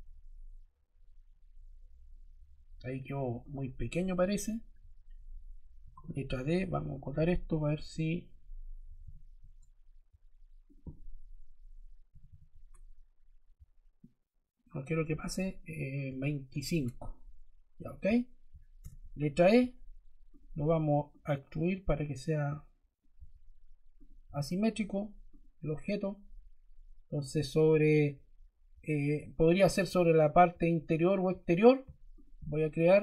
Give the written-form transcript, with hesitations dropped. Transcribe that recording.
Ahí quedó muy pequeño parece. Letra D, vamos a acotar esto para ver si... No quiero que pase 25. Ya, ok. Letra E, lo vamos a extruir para que sea asimétrico el objeto. Entonces podría ser sobre la parte interior o exterior. Voy a crear